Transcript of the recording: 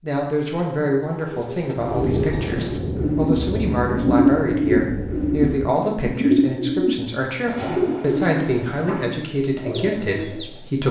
Now, there's one very wonderful thing about all these pictures. Although so many martyrs lie buried here, nearly all the pictures and inscriptions are cheerful. Besides being highly educated and gifted, he took